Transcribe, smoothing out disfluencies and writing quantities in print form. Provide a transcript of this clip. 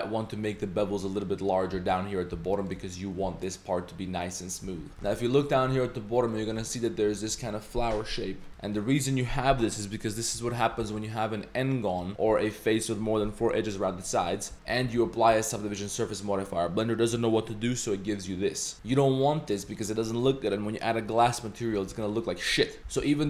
I want to make the bevels a little bit larger down here at the bottom because you want this part to be nice and smooth. Now if you look down here at the bottom, you're gonna see that there's this kind of flower shape, and the reason you have this is because this is what happens when you have an N-gon or a face with more than 4 edges around the sides and you apply a subdivision surface modifier. Blender doesn't know what to do, so it gives you this. You don't want this because it doesn't look good, and when you add a glass material it's gonna look like shit. So even